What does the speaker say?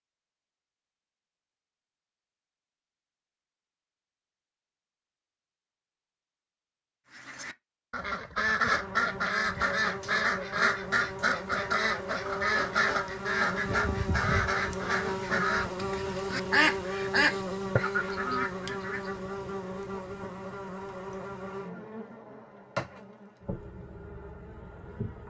(no speech)